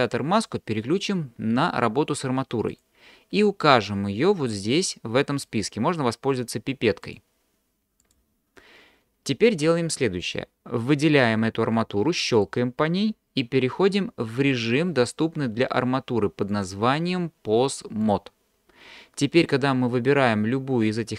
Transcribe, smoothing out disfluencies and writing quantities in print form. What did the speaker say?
маску переключим на работу с арматурой и укажем ее вот здесь, в этом списке. Можно воспользоваться пипеткой. Теперь делаем следующее. Выделяем эту арматуру, щелкаем по ней и переходим в режим, доступный для арматуры под названием Pose Mode. Теперь, когда мы выбираем любую из этих